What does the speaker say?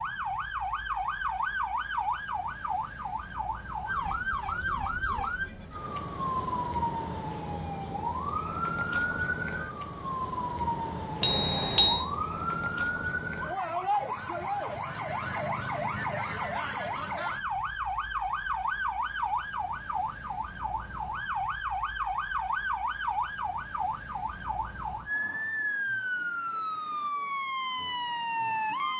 (no speech)